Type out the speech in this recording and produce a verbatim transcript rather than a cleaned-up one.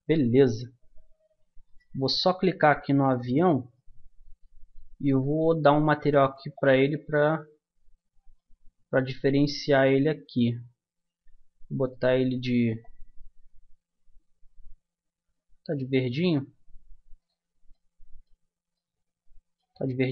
Beleza. Vou só clicar aqui no avião. E eu vou dar um material aqui para ele para para diferenciar ele aqui. Vou botar ele de tá de verdinho. Tá de verdinho.